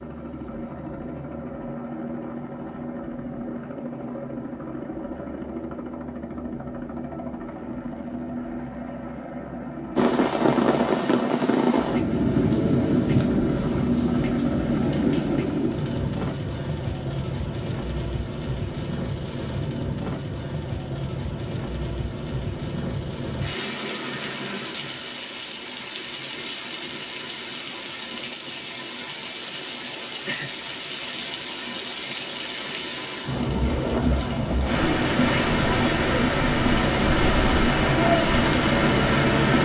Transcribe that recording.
(no speech)